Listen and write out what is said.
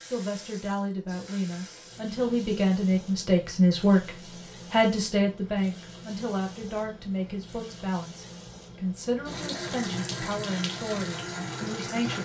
Sylvester dallied about Lena until he began to make mistakes in his work, had to stay at the bank until after dark to make his books balance, considerable expense to power and authority, and was anxious